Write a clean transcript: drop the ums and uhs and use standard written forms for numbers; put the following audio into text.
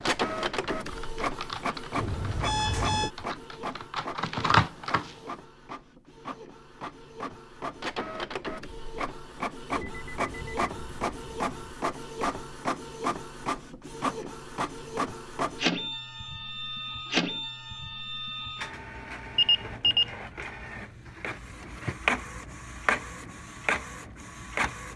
(no speech)